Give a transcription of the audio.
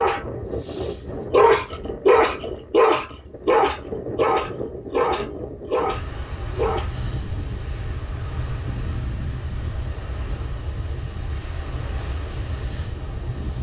(no speech)